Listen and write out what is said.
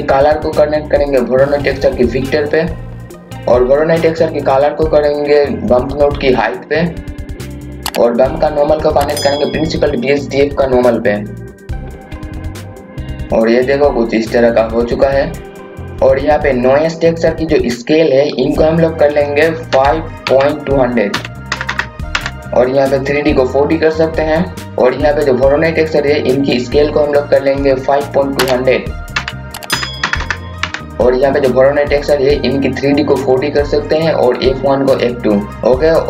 Colour को connect करेंगे Voronoi texture की विक्टर पे और वोरोनोई टेक्सचर की कलर को करेंगे बम्प नोड की हाइट पे और बम्प का नॉर्मल को कनेक्ट करेंगे प्रिंसिपल BSDF का नॉर्मल पे। और ये देखो कुछ इस तरह का हो चुका है। और यहाँ पे नॉइस टेक्सचर की जो स्केल है इनको हम लोग कर लेंगे 5.200 और यहाँ पे 3D को 40 कर सकते हैं। और यहाँ पे जो वोरोनोई टेक्सचर है इनकी स्केल को हम लोग कर लेंगे 5.200 और यहाँ पे जो वोरोनोई टेक्सचर है इनकी 3D को 40 कर सकते हैं और F1 को F2। ओके,